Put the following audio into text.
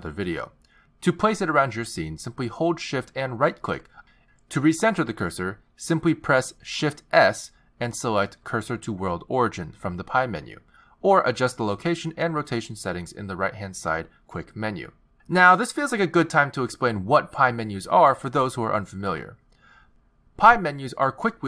video. To place it around your scene, simply hold Shift and right-click. To recenter the cursor, simply press Shift-S and select Cursor to World Origin from the Pie menu, or adjust the location and rotation settings in the right-hand side quick menu. Now, this feels like a good time to explain what Pie menus are for those who are unfamiliar. Pie menus are quick